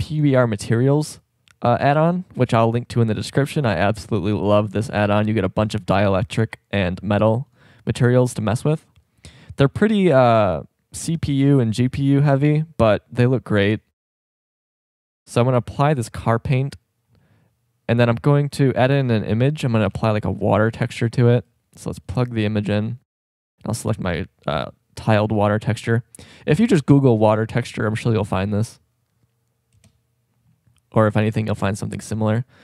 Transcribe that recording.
PBR Materials add-on, which I'll link to in the description. I absolutely love this add-on. You get a bunch of dielectric and metal materials to mess with. They're pretty CPU and GPU heavy, but they look great. So I'm going to apply this car paint, and then I'm going to add in an image. I'm going to apply like a water texture to it. So let's plug the image in. I'll select my tiled water texture. If you just Google water texture, I'm sure you'll find this. Or if anything, you'll find something similar.